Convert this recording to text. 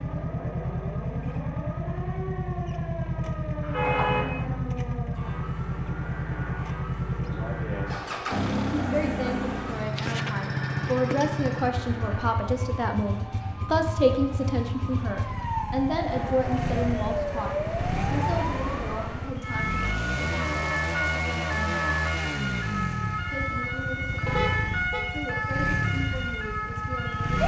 Very thankful to Joy Anaheim for addressing a question for Papa just at that moment, thus taking his attention from her, and then adroitly setting them all to talking, as though the little girl had had time to think of everything. Taking a few minutes to think, too afraid to speak or move, was feeling very